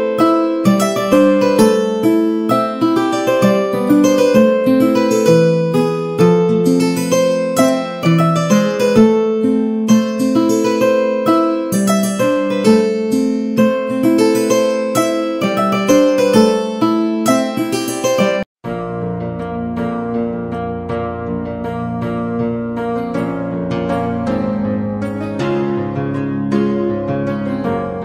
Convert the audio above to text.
(no speech)